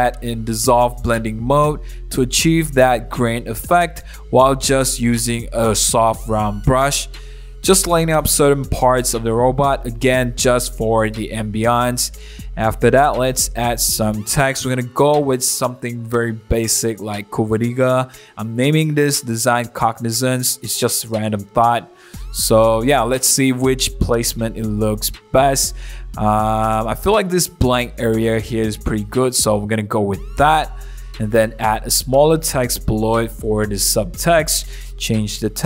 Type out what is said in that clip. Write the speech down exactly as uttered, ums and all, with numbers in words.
in dissolve blending mode to achieve that grain effect while just using a soft round brush. Just lining up certain parts of the robot, again just for the ambiance. After that, let's add some text. We're gonna go with something very basic like Kuvariga. I'm naming this design cognizance. It's just a random thought. So yeah, let's see which placement it looks best. Um, I feel like this blank area here is pretty good, so we're gonna go with that. And then add a smaller text below it for the subtext. Change the text.